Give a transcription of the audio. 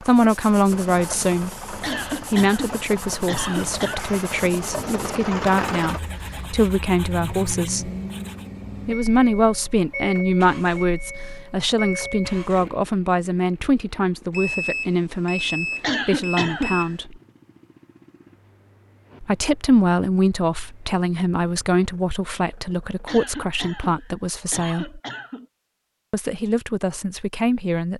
Someone will come along the road soon. He mounted the trooper's horse and we slipped through the trees. It was getting dark now, till we came to our horses. It was money well spent, and you mark my words, a shilling spent in grog often buys a man 20 times the worth of it in information, let alone a pound. I tipped him well and went off, telling him I was going to Wattle Flat to look at a quartz crushing plant that was for sale. Was that he lived with us since we came here and that